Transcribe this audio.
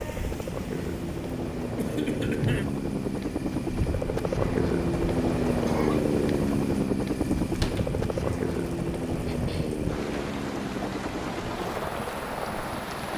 (no speech)